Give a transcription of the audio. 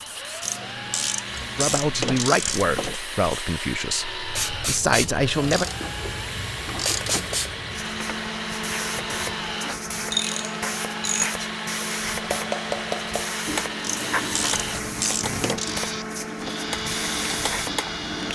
Rub out the right word, growled Confucius. Besides, I shall never...